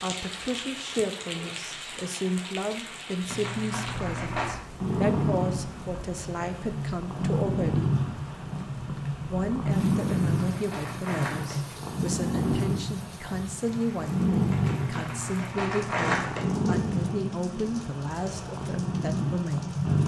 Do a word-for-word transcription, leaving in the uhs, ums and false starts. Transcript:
artificial cheerfulness assumed love in Sydney's presence. That was what his life had come to already. One after another he read the letters, with an intention constantly wondering, constantly recalling, until he opened the last of them that remained.